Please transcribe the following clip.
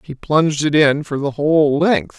He plunged it in for the whole length.